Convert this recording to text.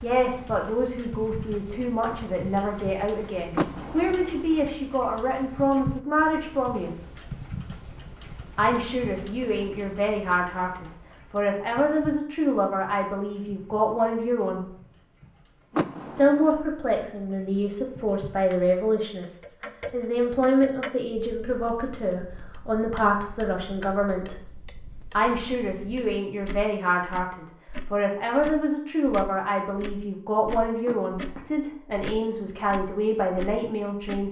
Yes, but those who go through too much of it never get out again. Where would you be if she got a written promise of marriage from you? I'm sure if you ain't, you're very hard-hearted, for if ever there was a true lover, I believe you've got one of your own. Still more perplexing than the use of force by the revolutionists is the employment of the agent provocateur on the part of the Russian government. I'm sure if you ain't, you're very hard-hearted, for if ever there was a true lover, I believe you've got one of your own. And Ames was carried away by the night mail train